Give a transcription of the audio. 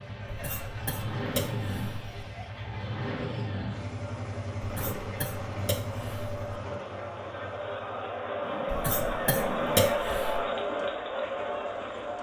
(no speech)